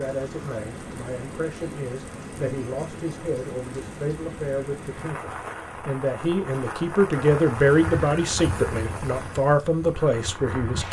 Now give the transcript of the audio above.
Bad as it may, my impression is that he lost his head over this fatal affair with the tinker, and that he and the keeper together buried the body secretly, not far from the place where he was